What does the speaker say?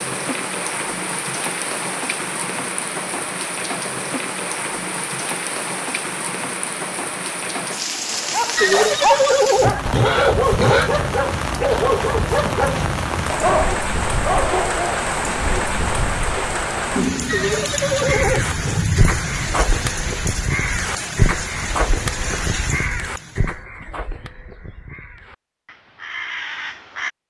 (no speech)